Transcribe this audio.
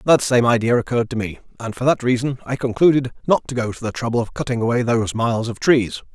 That same idea occurred to me, and for that reason I concluded not to go to the trouble of cutting away those miles of trees.